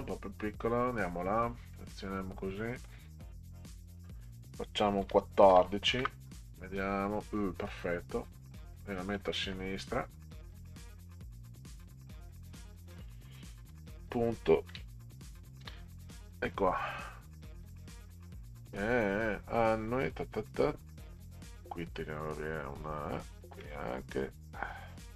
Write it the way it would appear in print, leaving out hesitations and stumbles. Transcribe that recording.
un po' più piccola, andiamo là, selezioniamo così, facciamo un 14, vediamo, perfetto, e la metto a sinistra, punto, e qua, annui, qui tiriamo via una, qui anche,